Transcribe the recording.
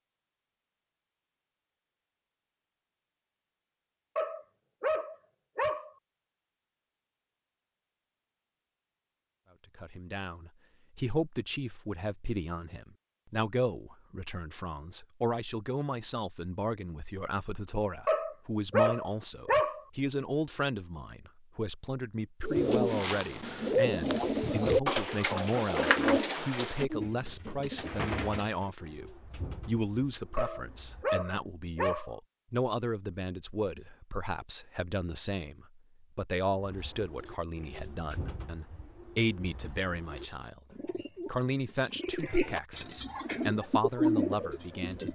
About to cut him down. He hoped the chief would have pity on him. "Now go," returned Franz, "or I shall go myself and bargain with your Afotutora, who is mine also. He is an old friend of mine, who has plundered me pretty well already, and, in the hope of making more out of you, he will take a less price than the one I offer you. You will lose the preference, and that will be your fault." No other of the bandits would, perhaps, have done the same, but they all understood what Carlini had done, and "Aid me to bury my child." Carlini fetched 2 pickaxes, and the father and the lover began to